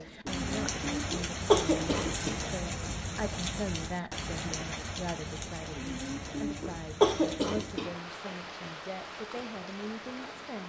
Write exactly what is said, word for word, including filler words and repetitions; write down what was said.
Uh, yeah, in the same way. So I can tell you that they're here rather decidedly. And besides, most of them are so much in debt that they haven't anything to spend.